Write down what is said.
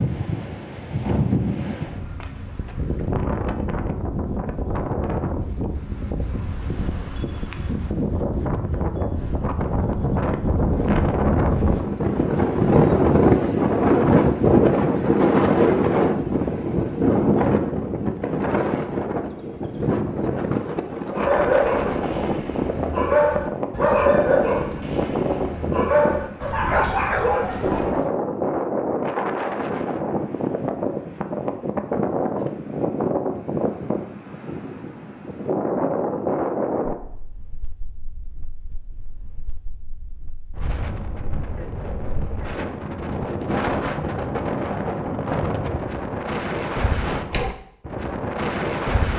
(no speech)